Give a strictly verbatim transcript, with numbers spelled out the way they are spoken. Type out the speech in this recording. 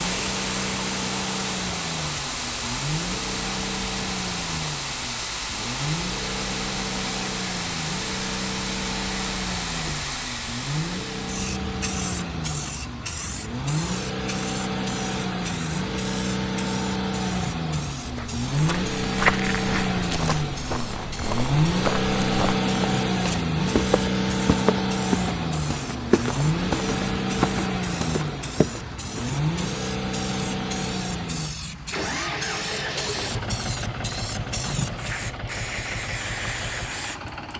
(no speech)